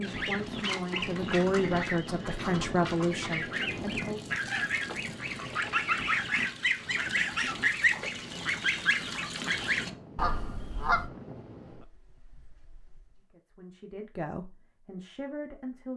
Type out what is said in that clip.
once more into the gory records of the French Revolution and hope. When she did go, and shivered until